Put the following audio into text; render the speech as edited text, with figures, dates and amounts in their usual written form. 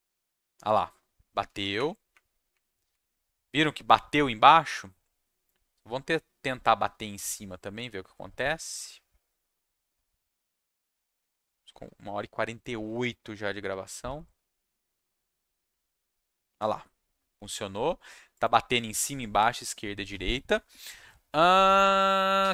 Olha lá, bateu. Viram que bateu embaixo? Vamos tentar bater em cima também, ver o que acontece. Com 1h48 já de gravação. Olha lá, funcionou. Tá batendo em cima, embaixo, esquerda, direita.